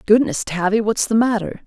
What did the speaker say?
Goodness, Tavi, what's the matter?